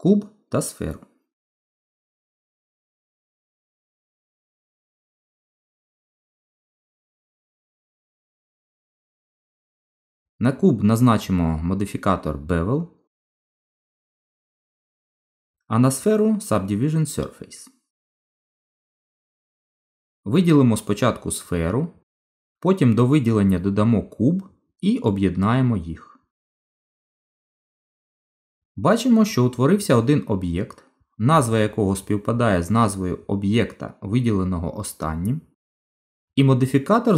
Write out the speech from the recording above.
куб та сферу. На куб назначимо модифікатор Bevel, а на сферу Subdivision Surface. Виділимо спочатку сферу, потім до виділення додамо куб і об'єднаємо їх. Бачимо, що утворився один об'єкт, назва якого співпадає з назвою об'єкта, виділеного останнім, і модифікатор